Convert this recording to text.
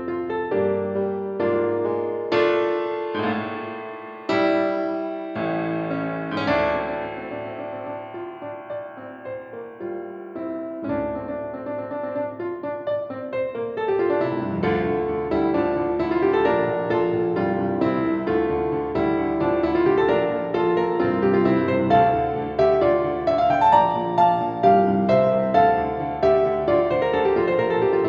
(no speech)